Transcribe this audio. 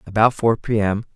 About 4 p.m.,